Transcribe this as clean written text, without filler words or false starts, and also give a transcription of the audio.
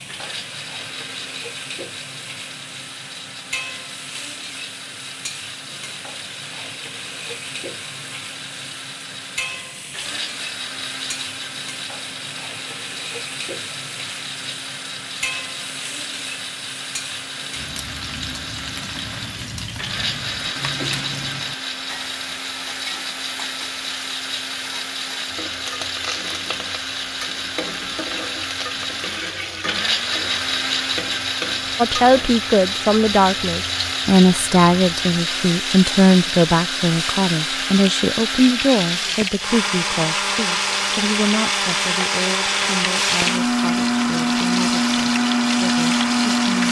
Martel peeked from the darkness. Anna staggered to her feet and turned to go back to her cottage, and as she opened the door, heard the cuckoo call too, but he would not suffer the old, humble Irish cottage.